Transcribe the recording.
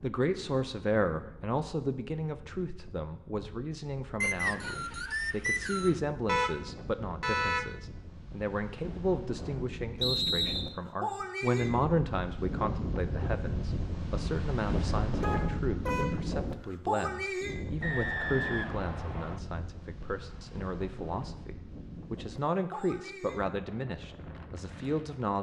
The great source of error, and also the beginning of truth to them, was reasoning from analogy. They could see resemblances, but not differences, and they were incapable of distinguishing illustration from art. When in modern times we contemplate the heavens, a certain amount of scientific truth imperceptibly blends, even with a cursory glance of an unscientific person's in early philosophy, which has not increased, but rather diminished, as the fields of knowledge